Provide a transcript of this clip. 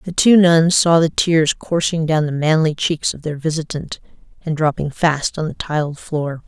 The two nuns saw the tears coursing down the manly cheeks of their visitant and dropping fast on the tiled floor.